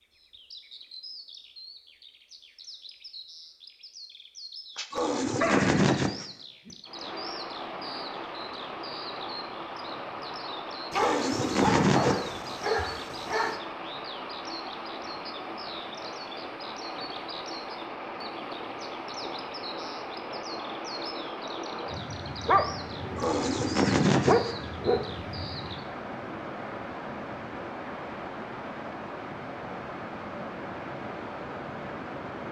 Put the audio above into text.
(no speech)